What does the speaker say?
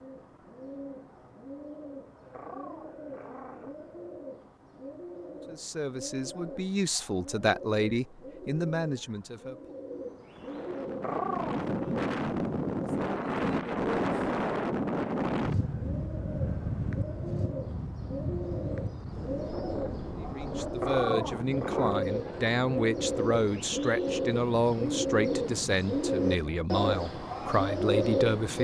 Services would be useful to that lady in the management of her. He reached the verge of an incline down which the road stretched in a long, straight descent of nearly a mile, cried Lady D'Urberville.